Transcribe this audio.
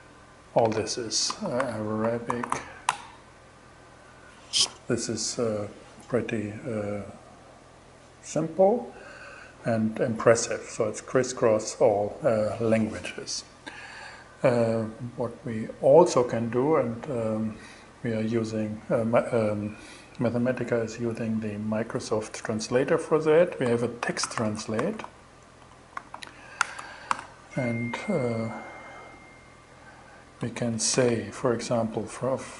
All this is Arabic. This is pretty simple and impressive, so it's crisscross all languages. What we also can do, and we are using Mathematica is using the Microsoft Translator for that. We have a text translate, and we can say, for example,